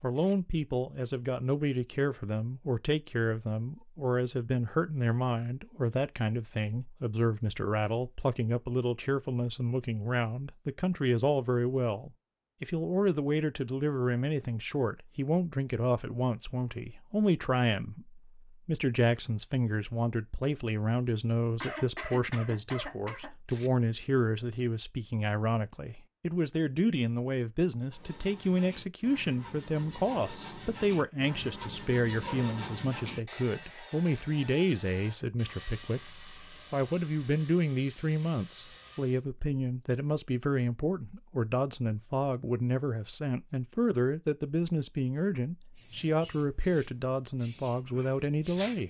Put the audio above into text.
are lone people as have got nobody to care for them or take care of them, or as have been hurt in their mind, or that kind of thing," observed Mr. Rattle, plucking up a little cheerfulness and looking round. "The country is all very well. If you'll order the waiter to deliver him anything short, he won't drink it off at once, won't he? Only try him." Mr. Jackson's fingers wandered playfully round his nose at this portion of his discourse, to warn his hearers that he was speaking ironically. "It was their duty in the way of business to take you in execution for them costs, but they were anxious to spare your feelings as much as they could." "Only 3 days, eh?" said Mr. Pickwick. "Why, what have you been doing these 3 months?" "Fully of opinion that it must be very important, or Dodson and Fogg would never have sent, and further, that the business being urgent, she ought to repair to Dodson and Fogg's without any delay."